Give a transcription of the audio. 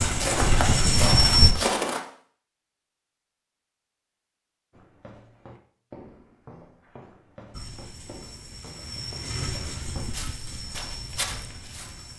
(no speech)